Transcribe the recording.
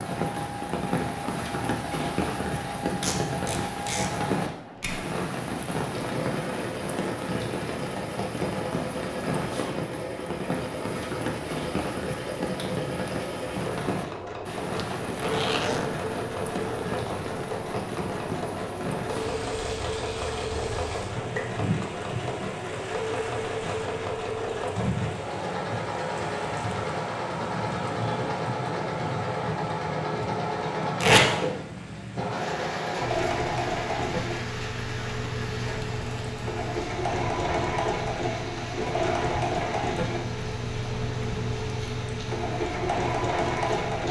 (no speech)